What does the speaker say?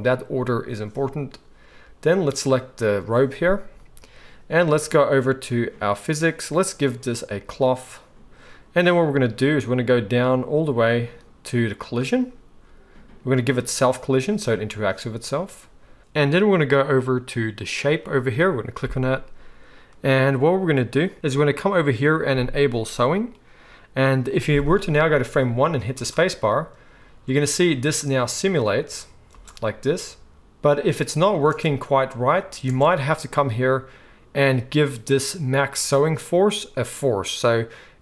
That order is important. Then let's select the robe here. And let's go over to our physics. Let's give this a cloth. And then what we're going to do is we're going to go down all the way to the collision. We're going to give it self collision so it interacts with itself. And then we're going to go over to the shape over here. We're going to click on that. And what we're going to do is we're going to come over here and enable sewing. And if you were to now go to frame 1 and hit the spacebar, you're going to see this now simulates like this. But if it's not working quite right, you might have to come here and give this max sewing force a force. So